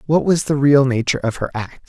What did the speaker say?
What was the real nature of her act?